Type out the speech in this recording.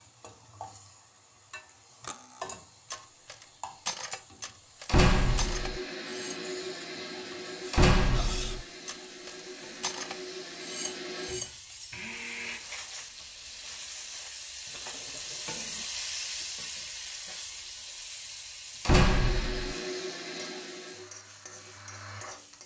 (no speech)